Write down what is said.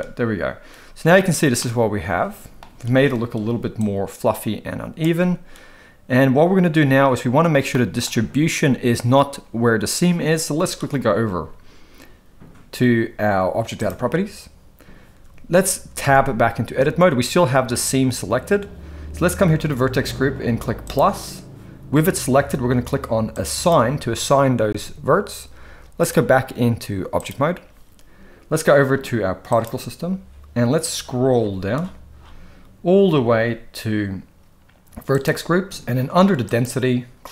There we go. So now you can see this is what we have. We've made it look a little bit more fluffy and uneven. And what we're going to do now is we want to make sure the distribution is not where the seam is. So let's quickly go over to our object data properties. Let's tab back into edit mode. We still have the seam selected. So let's come here to the vertex group and click plus. With it selected, we're going to click on assign to assign those verts. Let's go back into object mode. Let's go over to our particle system and let's scroll down all the way to vertex groups, and then under the density,